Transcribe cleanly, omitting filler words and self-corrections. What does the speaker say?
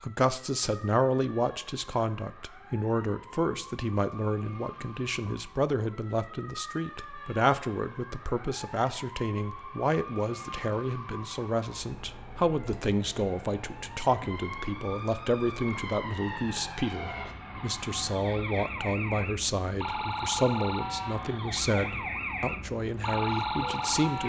Augustus had narrowly watched his conduct, in order at first that he might learn in what condition his brother had been left in the street, but afterward with the purpose of ascertaining why it was that Harry had been so reticent. How would the things go if I took to talking to the people and left everything to that little goose Peter? Mr. Saul walked on by her side, and for some moments nothing was said. Mountjoy and Harry, which had seemed to